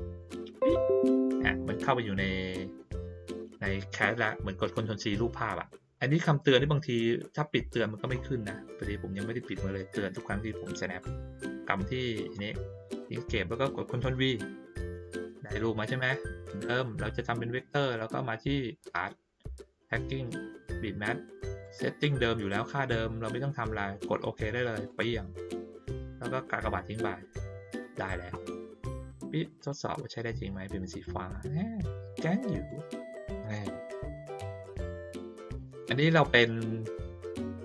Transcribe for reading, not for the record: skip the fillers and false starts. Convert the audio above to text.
มันเข้าไปอยู่ในแคชแล้วเหมือนกด Ctrl+C รูปภาพอันนี้คำเตือนที่บางทีถ้าปิดเตือนมันก็ไม่ขึ้นนะพอดีผมยังไม่ได้ปิดมาเลยเตือนทุกครั้งที่ผม snap กำที่นี้เก็บแล้วก็กด Ctrl+V ได้รูปมาใช่ไหมเริ่มเราจะทำเป็นเวกเตอร์แล้วก็มาที่ Art Packing Bitmap Setting เดิมอยู่แล้วค่าเดิมเราไม่ต้องทำอะไรกดโอเคได้เลยเปี้ยงแล้วก็กากบาททิ้งไปได้แล้วพี่ทดสอบว่าใช้ได้จริงไหมเป็นสีฟ้าแก้อยู่อันนี้เราเป็น